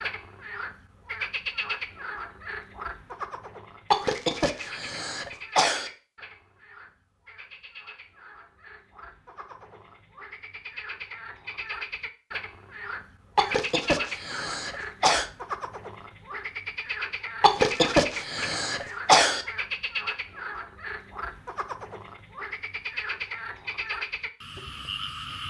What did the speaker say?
(no speech)